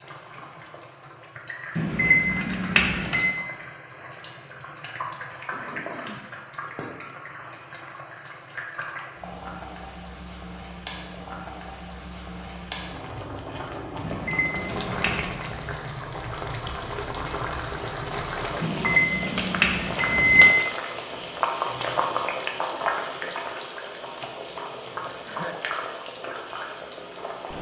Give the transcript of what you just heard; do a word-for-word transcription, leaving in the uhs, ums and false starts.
(no speech)